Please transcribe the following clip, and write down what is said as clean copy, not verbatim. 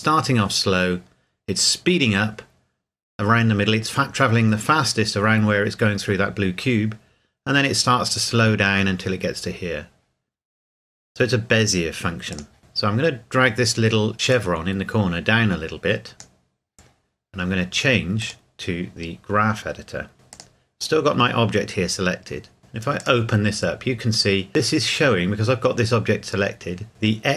starting off slow, it's speeding up around the middle, it's travelling the fastest around where it's going through that blue cube, and then it starts to slow down until it gets to here. So it's a Bezier function. So I'm going to drag this little chevron in the corner down a little bit, and I'm going to change to the graph editor. Still got my object here selected. If I open this up, you can see this is showing, because I've got this object selected, the